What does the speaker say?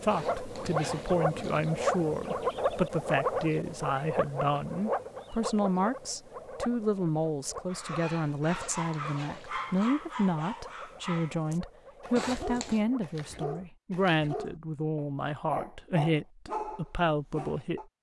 Shocked to disappoint you, I'm sure, but the fact is, I have none. Personal marks? 2 little moles close together on the left side of the neck. No, you have not, she rejoined. You have left out the end of your story. Granted, with all my heart. A hit. A palpable hit.